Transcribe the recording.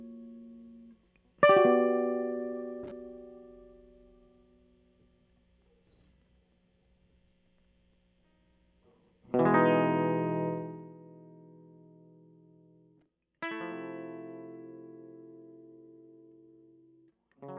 (no speech)